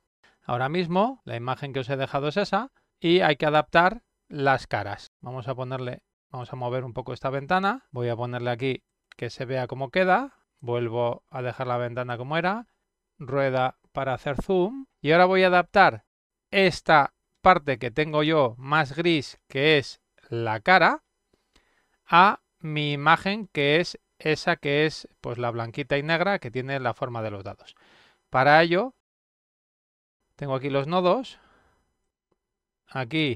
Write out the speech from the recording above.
Ahora mismo la imagen que os he dejado es esa y hay que adaptar las caras. Vamos a mover un poco esta ventana. Voy a ponerle aquí que se vea cómo queda. Vuelvo a dejar la ventana como era. Rueda para hacer zoom. Y ahora voy a adaptar esta parte que tengo yo más gris, que es la cara, a mi imagen, que es esa que es pues la blanquita y negra que tiene la forma de los dados. Para ello tengo aquí los nodos. Aquí